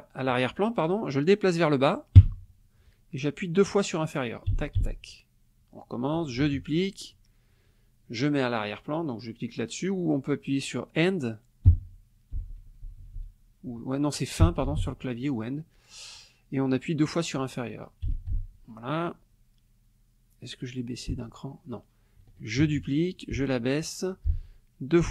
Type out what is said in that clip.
à l'arrière-plan, pardon, je le déplace vers le bas, et j'appuie 2 fois sur inférieur. Tac, tac. On recommence, je duplique, je mets à l'arrière-plan, donc je clique là-dessus, ou on peut appuyer sur End. Ouais, non, c'est fin, pardon, sur le clavier, ou End. Et on appuie 2 fois sur inférieur. Voilà. Est-ce que je l'ai baissé d'un cran? Non. Je duplique, je la baisse, 2 fois.